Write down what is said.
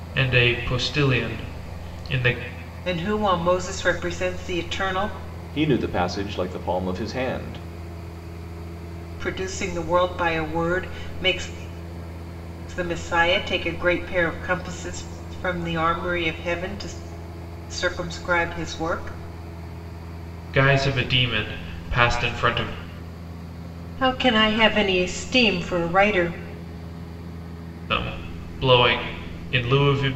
and a postilion. In whom, while Moses represents the eternal, he knew the passage like the palm of his hand. Producing the world by a word makes the Messiah take a great pair of compasses from the armory of heaven to circumscribe his work. Guise of a demon passed in front of. How can I have any esteem for a writer? Blowing in lieu of